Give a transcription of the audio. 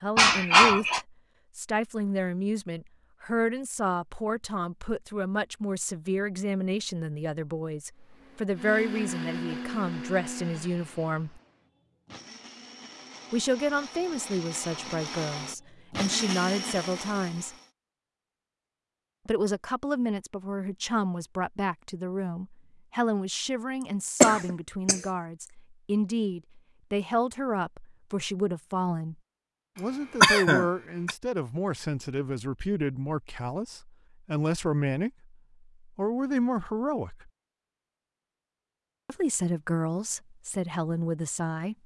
Helen and Ruth, stifling their amusement, heard and saw poor Tom put through a much more severe examination than the other boys, for the very reason that he had come dressed in his uniform. "We shall get on famously with such bright girls," and she nodded several times. But it was a couple of minutes before her chum was brought back to the room. Helen was shivering and sobbing between the guards. Indeed, they held her up, for she would have fallen. Was it that they were, instead of more sensitive as reputed, more callous and less romantic? Or were they more heroic? "Lovely set of girls," said Helen with a sigh.